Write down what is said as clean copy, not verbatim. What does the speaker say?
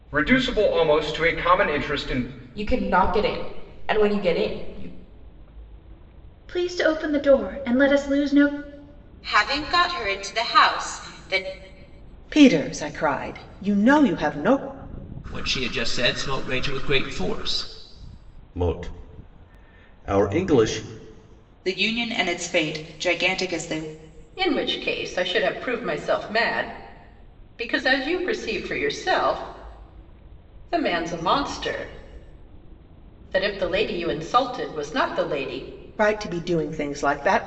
Reducible almost to a common interest in... You cannot get in. And when you get in, you... Please to open the door, and let us lose no... Having got her into the house, then... Peters, I cried, you know you have no... What she had just said smote Rachel with great force. Moat. Our English... The Union and its fate, gigantic as they... In which case, I should have proved myself mad. Because as you perceive for yourself, the man's a monster. That if the lady you insulted was not the lady... Right to be doing things like that.